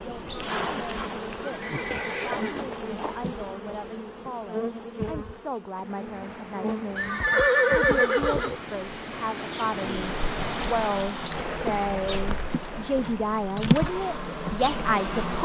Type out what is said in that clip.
family, idol, whatever you call it. I'm so glad my parents have nice names. It would be a real disgrace to have a father named, well, say, Jedediah, wouldn't it? Yes, I suppose.